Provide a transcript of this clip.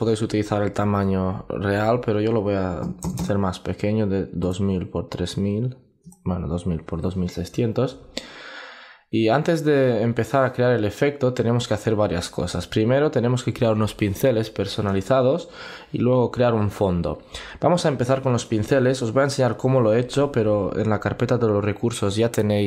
podéis utilizar el tamaño real, pero yo lo voy a hacer más pequeño, de 2000 por 3000, bueno, 2000 por 2600. Y antes de empezar a crear el efecto tenemos que hacer varias cosas. Primero tenemos que crear unos pinceles personalizados y luego crear un fondo. Vamos a empezar con los pinceles. Os voy a enseñar cómo lo he hecho, pero en la carpeta de los recursos ya tenéis